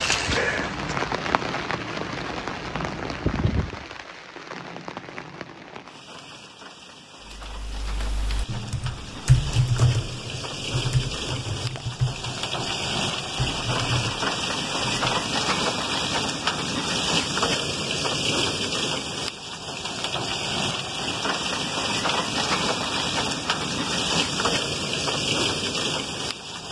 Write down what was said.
(no speech)